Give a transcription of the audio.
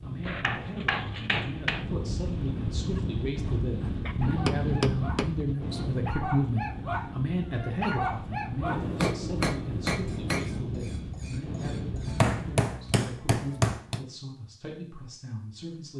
I'm having I thought suddenly and swiftly raced to the men gathered in their midst with a quick movement. A man at the head of the coffin. A man I thought suddenly and swiftly raced to the men gathered in their midst with a quick movement. With sawdust tightly pressed down, the servants